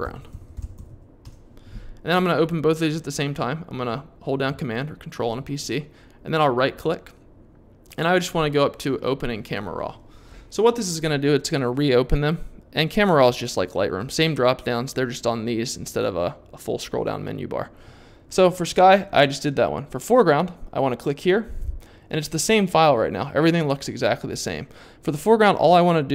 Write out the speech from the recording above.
ground. And then I'm going to open both of these at the same time. I'm going to hold down Command or Control on a PC, and then I'll right click. And I just want to go up to Opening Camera Raw. So what this is going to do, it's going to reopen them. And Camera Raw is just like Lightroom. Same drop downs, they're just on these instead of a full scroll down menu bar. So for sky, I just did that one. For foreground, I want to click here. And it's the same file right now. Everything looks exactly the same. For the foreground, all I want to do